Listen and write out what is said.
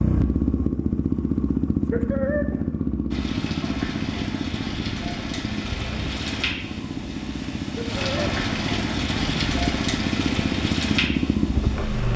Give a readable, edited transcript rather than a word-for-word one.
(no speech)